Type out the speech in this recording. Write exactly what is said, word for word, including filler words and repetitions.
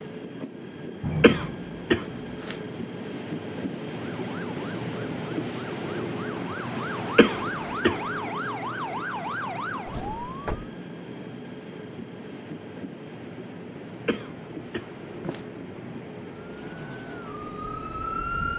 (no speech)